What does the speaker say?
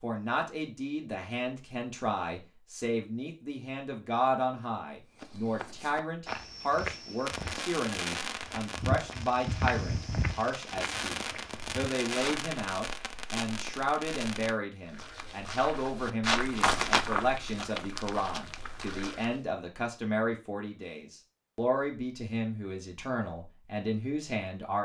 For not a deed the hand can try, save 'neath the hand of God on high, nor tyrant harsh work tyranny, unthreshed by tyrant, harsh as he. Though they laid him out, and shrouded and buried him, and held over him readings and recollections of the Quran, to the end of the customary 40 days. Glory be to him who is eternal, and in whose hand are